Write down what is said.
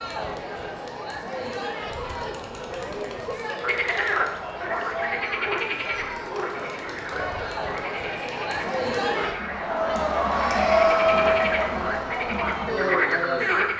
Betul,